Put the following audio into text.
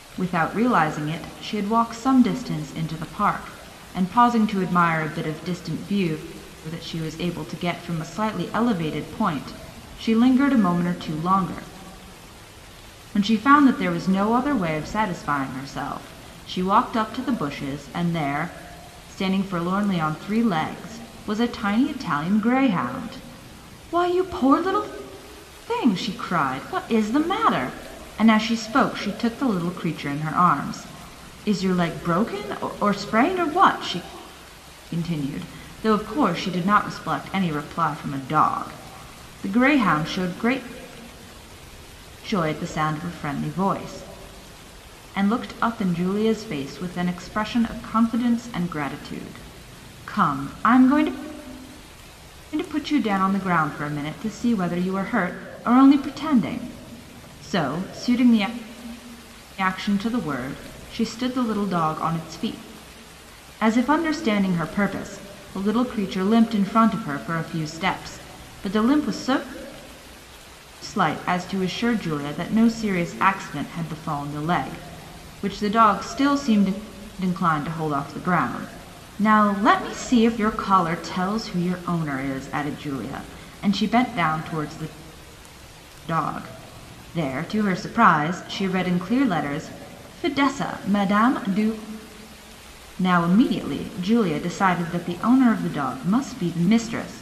Without realizing it, she had walked some distance into the park, and pausing to admire a bit of distant view that she was able to get from a slightly elevated point, she lingered a moment or two longer. When she found that there was no other way of satisfying herself, she walked up to the bushes, and there, standing forlornly on 3 legs, was a tiny Italian greyhound. "Why, you poor little thing!" she cried. "What is the matter?" And as she spoke, she took the little creature in her arms. "Is your leg broken, or sprained, or what?" she continued, though of course she did not expect any reply from a dog. The greyhound showed great joy at the sound of her friendly voice, and looked up in Julia's face with an expression of confidence and gratitude. "Come, I'm going to put you down on the ground for a minute to see whether you are hurt or only pretending." So, suiting the action to the word, she stood the little dog on its feet. As if understanding her purpose, the little creature limped in front of her for a few steps, but the limp was so slight as to assure Julia that no serious accident had befallen the leg, which the dog still seemed inclined to hold off the ground. "Now let me see if your collar tells who your owner is," added Julia, and she bent down towards the dog. There, to her surprise, she read in clear letters, "Fidessa, Madame du..." Now immediately Julia decided that the owner of the dog must be the mistress